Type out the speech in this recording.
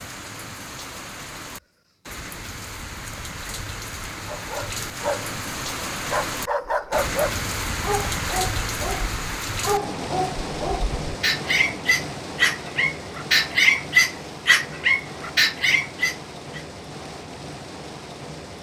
(no speech)